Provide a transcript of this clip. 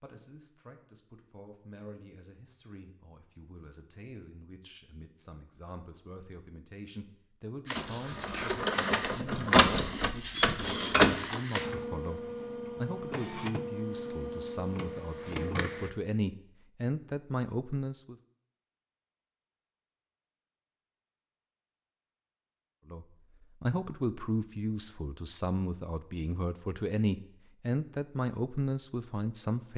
But as this tract is put forth merely as a history, or if you will, as a tale, in which, amid some examples worthy of imitation, there will be found will not to follow, I hope it will prove useful to some without being hurtful to any, and that my openness with I hope it will prove useful to some without being hurtful to any, and that my openness will find some